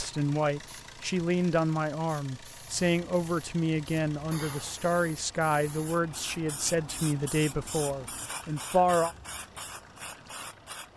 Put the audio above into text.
dressed in white, she leaned on my arm, saying over to me again under the starry sky the words she had said to me the day before, and far off